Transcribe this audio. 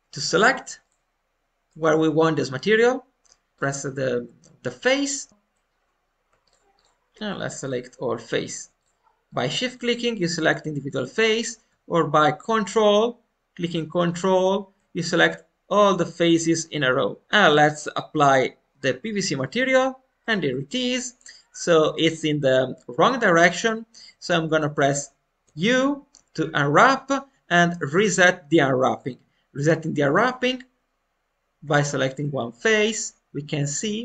to select where we want this material. Press the face. Now let's select all face. By shift clicking, you select individual face, or by clicking control, you select all the faces in a row. And let's apply the PVC material, and there it is. So it's in the wrong direction. So I'm gonna press U to unwrap and reset the unwrapping. Resetting the unwrapping by selecting one face, we can see